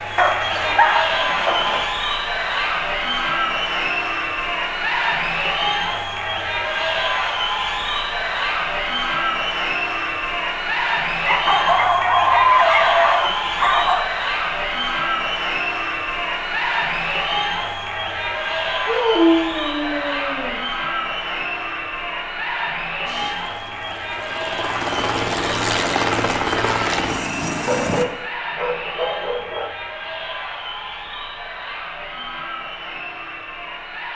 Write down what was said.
(no speech)